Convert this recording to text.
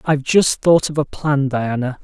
I've just thought of a plan, Diana.